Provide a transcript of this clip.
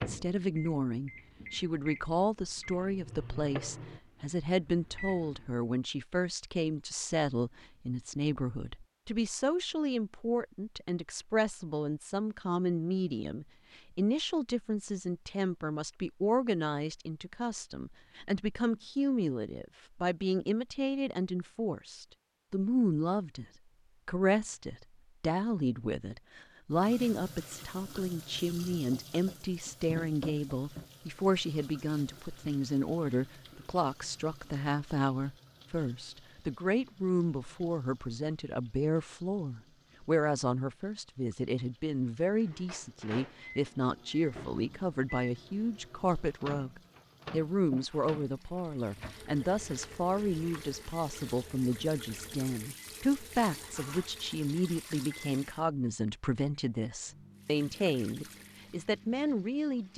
Instead of ignoring, she would recall the story of the place as it had been told her when she first came to settle in its neighborhood. To be socially important and expressible in some common medium, initial differences in temper must be organized into custom and become cumulative by being imitated and enforced. The moon loved it, caressed it, dallied with it, lighting up its toppling chimney and empty staring gable. Before she had begun to put things in order, the clock struck the half-hour. First, the great room before her presented a bare floor, whereas on her first visit it had been very decently, if not cheerfully, covered by a huge carpet rug. Their rooms were over the parlor, and thus as far removed as possible from the judge's den. Two facts of which she immediately became cognizant prevented this. Maintained is that men really